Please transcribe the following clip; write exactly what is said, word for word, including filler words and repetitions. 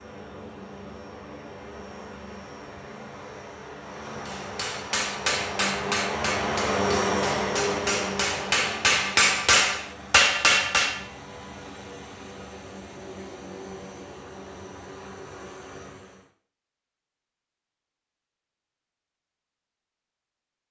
(no speech)